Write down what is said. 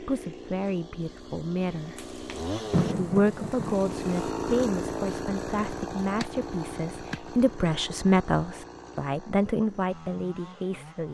It was a very beautiful mirror. The work of a goldsmith famous for his fantastic masterpieces in the precious metals. Right, than to invite a lady hastily